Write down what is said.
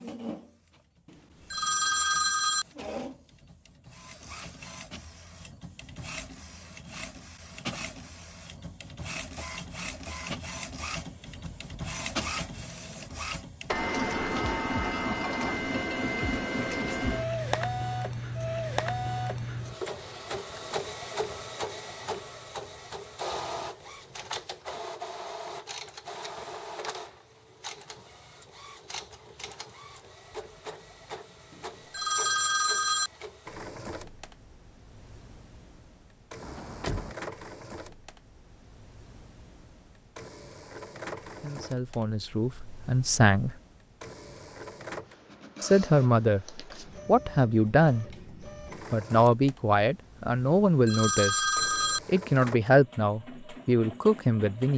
Himself on his roof and sang. Said her mother, "What have you done? But now be quiet, and no one will notice. It cannot be helped now. We will cook him with vinegar."